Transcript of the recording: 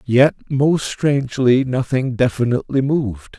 Yet, most strangely, nothing definitely moved.